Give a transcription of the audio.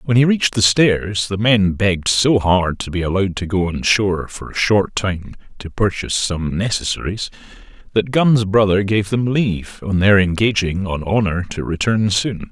When he reached the stairs, the men begged so hard to be allowed to go on shore for a short time to purchase some necessaries that Gunn's brother gave them leave on their engaging on honour to return soon.